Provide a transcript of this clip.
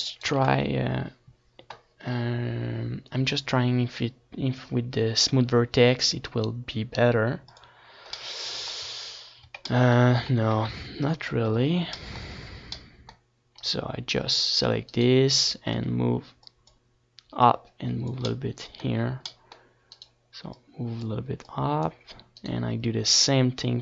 try. I'm just trying if with the smooth vertex it will be better. No, not really. So I just select this and move up and move a little bit here. So move a little bit up, and I do the same thing